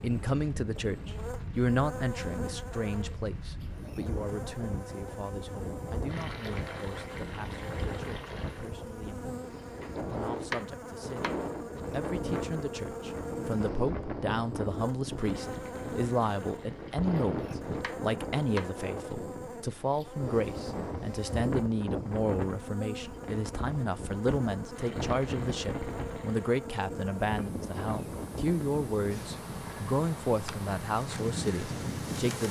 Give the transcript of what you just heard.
In coming to the church, you are not entering a strange place, but you are returning to your Father's home. I do not mean, of course, that the pastor of the church are personally involved and not subject to sin. Every teacher in the church, from the Pope down to the humblest priest, is liable at any moment, like any of the faithful, to fall from grace and to stand in need of moral reformation. It is time enough for little men to take charge of the ship when the great captain abandons the helm. Hear your words going forth from that house or city. Take the